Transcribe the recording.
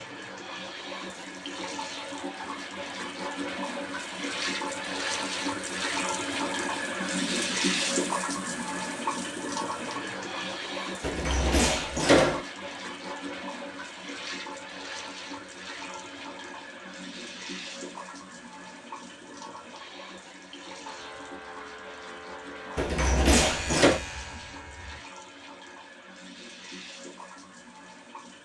(no speech)